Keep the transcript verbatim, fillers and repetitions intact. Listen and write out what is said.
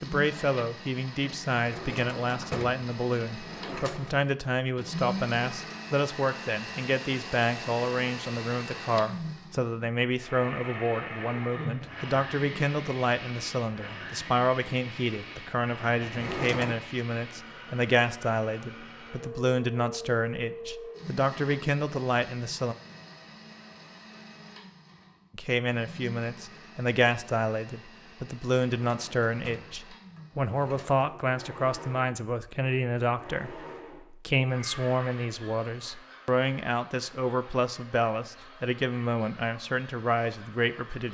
The brave fellow, heaving deep sighs, began at last to lighten the balloon, but from time to time he would stop and ask, "Let us work then, and get these bags all arranged on the rim of the car, so that they may be thrown overboard at one movement." The doctor rekindled the light in the cylinder. The spiral became heated, the current of hydrogen came in in a few minutes, and the gas dilated, but the balloon did not stir an inch. The doctor rekindled the light in the cylinder. Came in in a few minutes, and the gas dilated, but the balloon did not stir an inch. One horrible thought glanced across the minds of both Kennedy and the doctor. Came and swarm in these waters. Throwing out this overplus of ballast, at a given moment I am certain to rise with great rapidity.